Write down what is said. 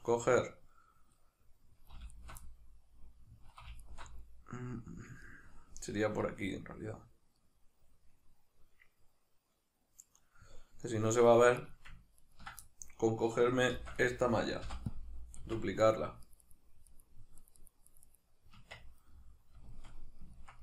coger sería por aquí en realidad, que si no se va a ver con cogerme esta malla, duplicarla